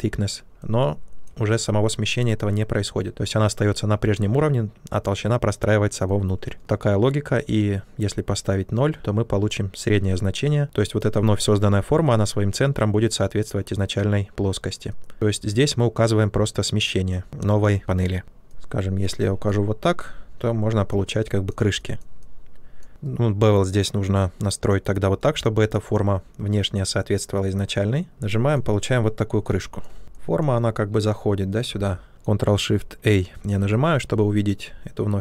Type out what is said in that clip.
thickness, но уже самого смещения этого не происходит. То есть она остается на прежнем уровне, а толщина простраивается вовнутрь. Такая логика, и если поставить 0, то мы получим среднее значение. То есть вот эта вновь созданная форма, она своим центром будет соответствовать изначальной плоскости. То есть здесь мы указываем просто смещение новой панели. Скажем, если я укажу вот так, то можно получать как бы крышки. Ну, bevel здесь нужно настроить тогда вот так, чтобы эта форма внешняя соответствовала изначальной. Нажимаем, получаем вот такую крышку. Форма, она как бы заходит, да, сюда. Ctrl-Shift-A я нажимаю, чтобы увидеть эту вновь